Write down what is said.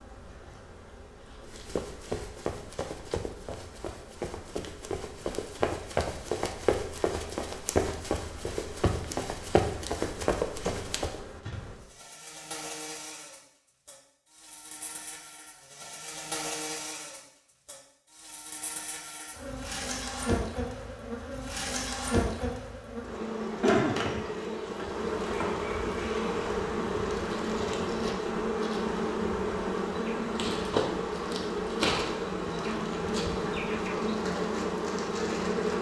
(no speech)